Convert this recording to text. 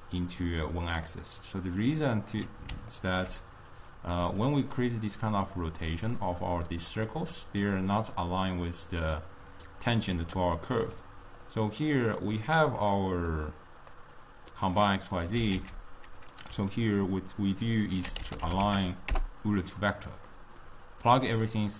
into one axis. So the reason is that when we create this kind of rotation of these circles, they are not aligned with the tangent to our curve. So here we have our combine XYZ. So here what we do is to align Euler to vector, plug everything